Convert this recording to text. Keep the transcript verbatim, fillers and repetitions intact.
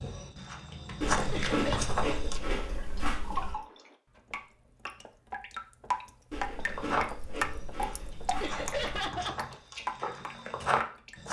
(no speech)